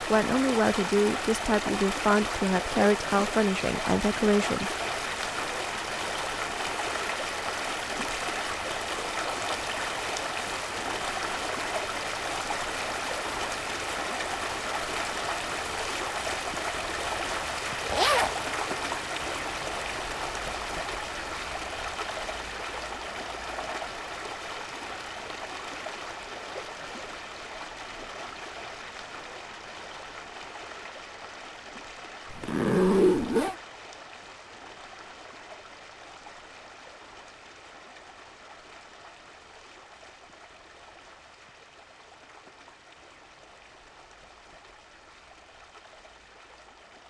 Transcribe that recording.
When only well-to-do, this type will be found to have carried out furnishing and decoration.